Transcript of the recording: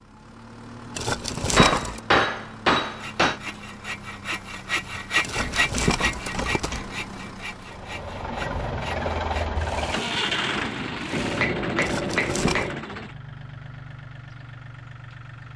(no speech)